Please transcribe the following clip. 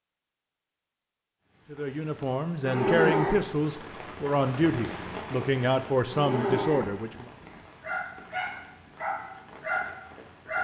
to their uniforms and carrying pistols were on duty, looking out for some disorder which